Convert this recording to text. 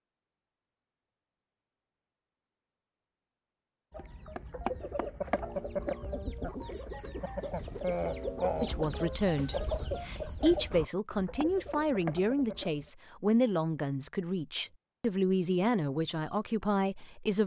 which was returned. Each vessel continued firing during the chase when their long guns could reach. Of Louisiana, which I occupy, is a